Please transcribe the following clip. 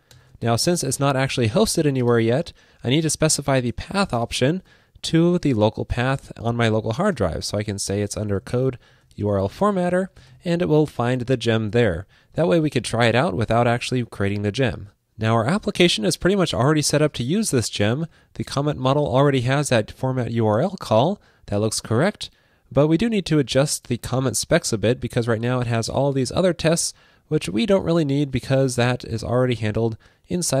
Now, since it's not actually hosted anywhere yet, I need to specify the path option to the local path on my local hard drive. So I can say it's under code URL formatter, and it will find the gem there. That way we could try it out without actually creating the gem. Now our application is pretty much already set up to use this gem. The comment model already has that format URL call. That looks correct, but we do need to adjust the comment specs a bit because right now it has all these other tests which we don't really need because that is already handled inside